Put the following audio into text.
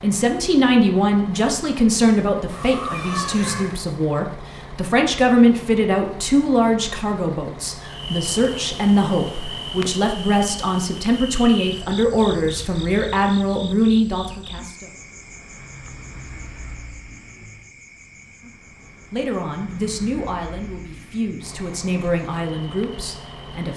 In 1791, justly concerned about the fate of these two sloops of war, the French government fitted out two large cargo boats, the Search and the Hope, which left Brest on September 28th under orders from Rear Admiral Bruni d'Entrecasteaux. Later on, this new island will be fused to its neighboring island groups, and a